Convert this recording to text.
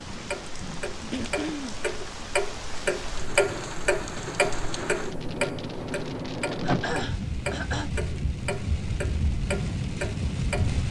(no speech)